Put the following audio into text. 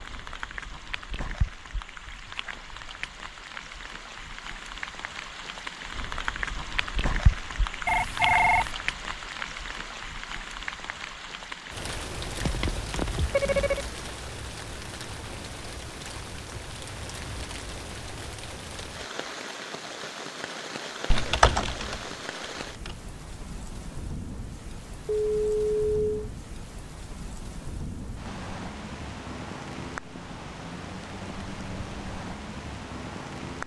(no speech)